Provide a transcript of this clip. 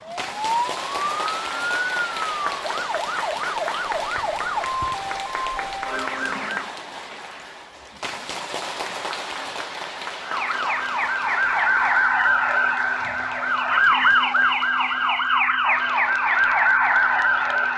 (no speech)